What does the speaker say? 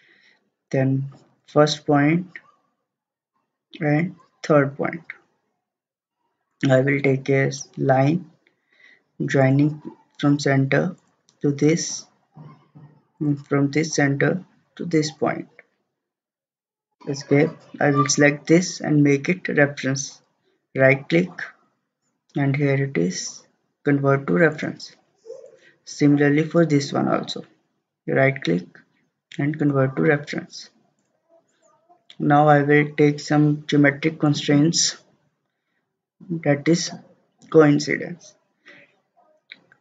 then first point and third point. I will take a line joining from center to this, from this center to this point. Escape. I will select this and make it reference. Right click and here it is, convert to reference. Similarly for this one also, right click and convert to reference. Now I will take some geometric constraints, that is coincidence.